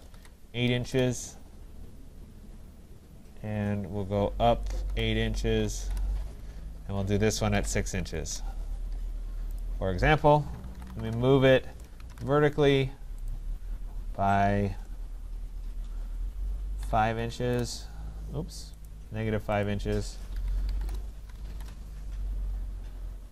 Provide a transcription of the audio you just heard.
8 inches. And we'll go up 8 inches. And we'll do this one at 6 inches. For example, let me move it vertically by 5 inches. Oops, -5 inches.